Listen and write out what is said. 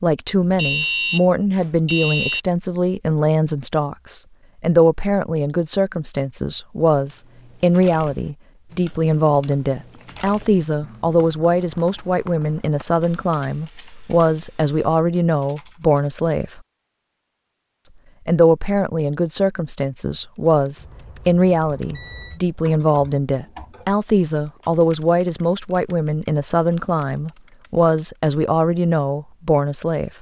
Like too many, Morton had been dealing extensively in lands and stocks, and though apparently in good circumstances, was, in reality, deeply involved in debt. Althesa, although as white as most white women in a southern clime, was, as we already know, born a slave. And though apparently in good circumstances, was, in reality, deeply involved in debt. Althesa, although as white as most white women in a southern clime, was, as we already know, born a slave.